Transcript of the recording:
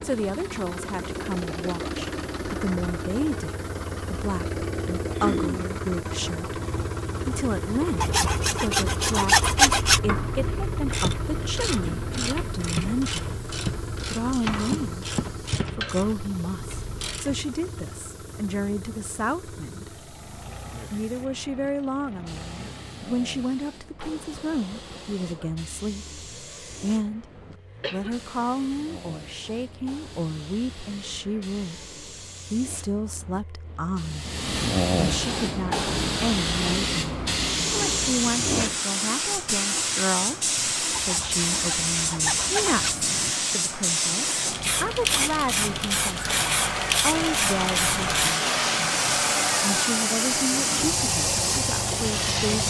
So the other trolls had to come and watch, but the more they did, the blacker and uglier Grig showed, until at length it was as black as if it had been up the chimney corrupting an engine. But all in vain, for go he must. So she did this, and journeyed to the south wind. Neither was she very long on the way. When she went up to the prince's room, he was again asleep, and let her call him, or shake him, or weep as she would, he still slept on, and she could not get any notion. What do you want to make so happy again, girl? Said she, opening her mouth. Enough, said the princess. I will gladly confess it. Always well with her. And she had everything that she could do. She got free food